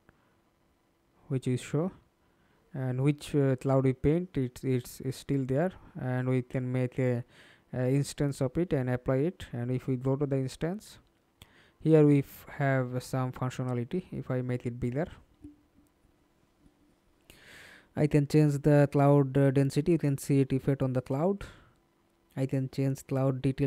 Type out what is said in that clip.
which is show, and which cloud we paint, it's still there, and we can make a instance of it and apply it. And if we go to the instance, here we have some functionality. If I make it bigger, I can change the cloud density. You can see it effect on the cloud. I can change cloud detail